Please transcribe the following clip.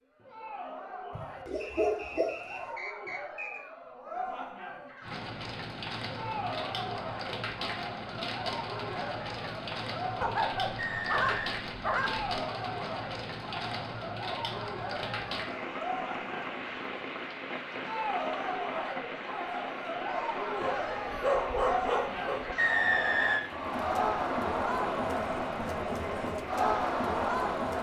(no speech)